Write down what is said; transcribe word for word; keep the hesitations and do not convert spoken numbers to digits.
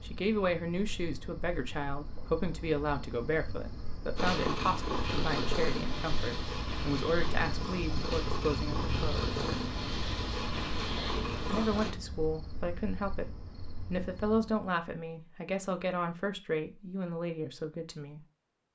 She gave away her new shoes to a beggar child, hoping to be allowed to go barefoot, but found it impossible to combine charity and comfort, and was ordered to ask leave before disposing of her clothes. I never went to school, but I couldn't help it. And if the fellows don't laugh at me, I guess I'll get on first rate, you and the lady are so good to me.